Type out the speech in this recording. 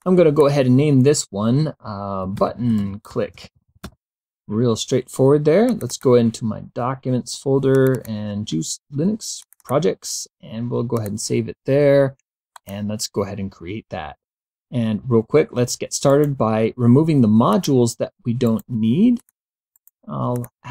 I'm going to go ahead and name this one button click. Real straightforward there. Let's go into my documents folder and Juice Linux projects, and we'll go ahead and save it there. And let's go ahead and create that. And real quick, let's get started by removing the modules that we don't need. I'll